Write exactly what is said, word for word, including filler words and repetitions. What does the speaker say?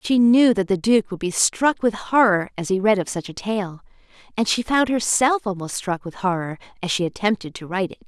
She knew that the Duke would be struck with horror as he read of such a tale, and she found herself almost struck with horror as she attempted to write it.